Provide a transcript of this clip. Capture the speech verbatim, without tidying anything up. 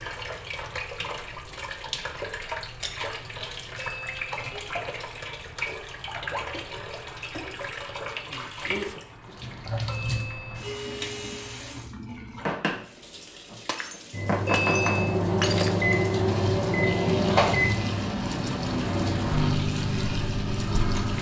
(no speech)